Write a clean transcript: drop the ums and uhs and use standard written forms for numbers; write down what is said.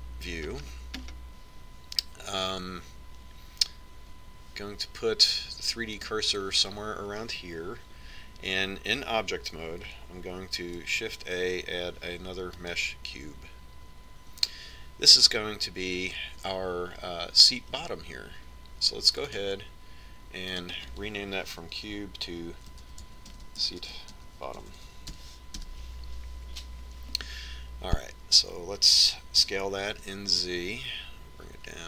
view. Going to put the 3D cursor somewhere around here, and in object mode I'm going to Shift A, add another mesh cube. This is going to be our seat bottom here. So let's go ahead and rename that from cube to seat bottom. Alright, so let's scale that in Z, bring it down.